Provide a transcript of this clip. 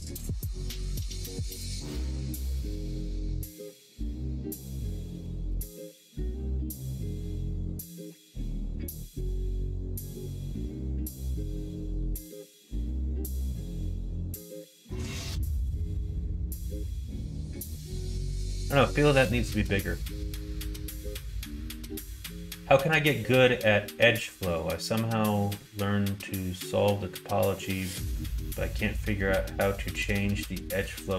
I don't know, I feel that needs to be bigger. How can I get good at edge flow? I somehow learned to solve the topology, but I can't figure out how to change the edge flow